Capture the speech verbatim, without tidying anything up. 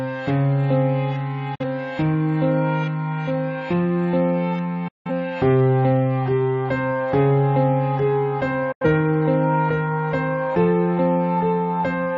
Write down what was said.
(no speech)